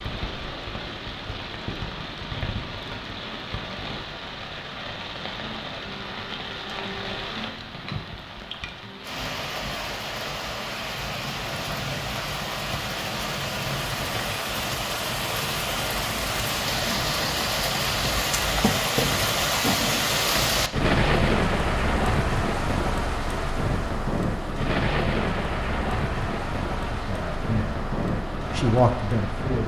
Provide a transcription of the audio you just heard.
She walked barefoot.